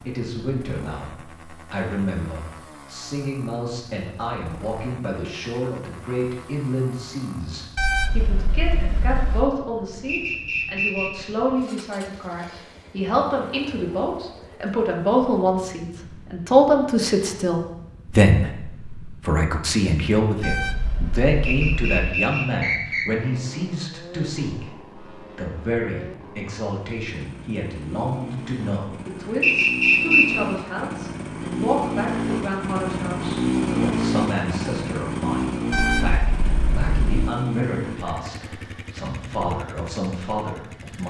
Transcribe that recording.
It is winter now. I remember Singing Mouse and I walking by the shore of the great inland seas. He put Kit and Kat both on the seat and he walked slowly beside the car. He helped them into the boat and put them both on one seat and told them to sit still. Then, for I could see and hear with him, there came to that young man, when he ceased to seek, the very exaltation he had longed to know. The twins took each other's hands and walked back to grandmother's house. Some ancestor of mine, back in the unmirrored past, some father of some father of